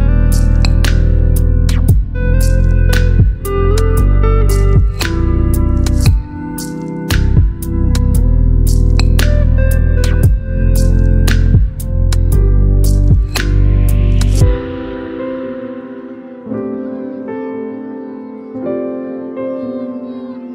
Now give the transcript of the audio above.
(no speech)